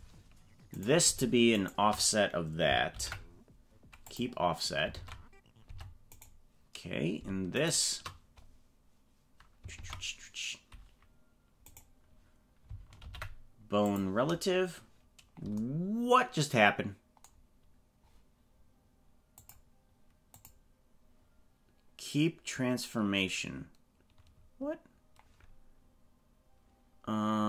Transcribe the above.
this to be an offset of that. Keep offset. Okay, and this bone relative. What just happened? Keep transformation. What?